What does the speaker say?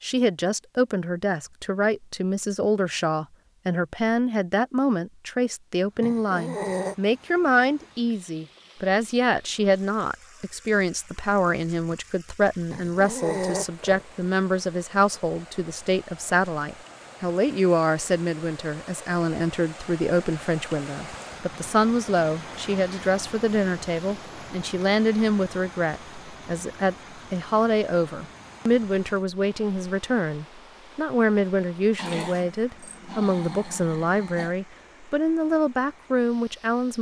She had just opened her desk to write to Mrs. Oldershaw, and her pen had that moment traced the opening line, "Make your mind easy." But as yet she had not experienced the power in him which could threaten and wrestle to subject the members of his household to the state of satellite. "How late you are," said Midwinter, as Ellen entered through the open French window. But the sun was low, she had to dress for the dinner table, and she landed him with regret, as at a holiday over. Midwinter was waiting his return, not where Midwinter usually waited, among the books in the library, but in the little back room which Ellen's